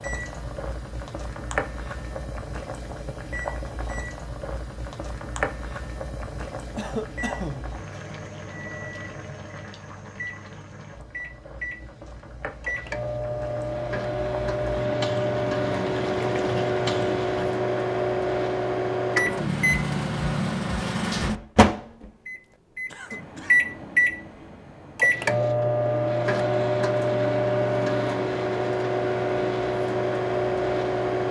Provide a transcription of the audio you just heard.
(no speech)